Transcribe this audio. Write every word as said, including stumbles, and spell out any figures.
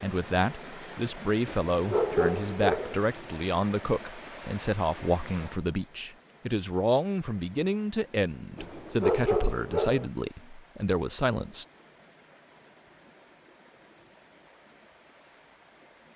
And with that, this brave fellow turned his back directly on the cook and set off walking for the beach. "It is wrong from beginning to end," said the caterpillar decidedly, and there was silence.